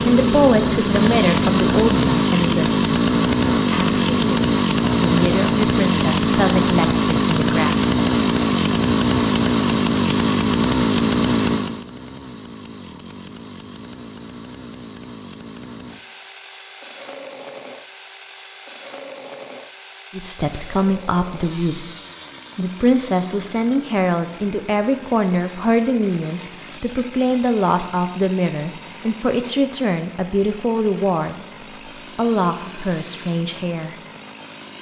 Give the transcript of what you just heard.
and the poet took the mirror of the old book and looked. Actually, the mirror of the princess fell neglected in the grass. Footsteps coming up the wood. The princess was sending heralds into every corner of her dominions to proclaim the loss of the mirror, and for its return a beautiful reward, a lock of her strange hair.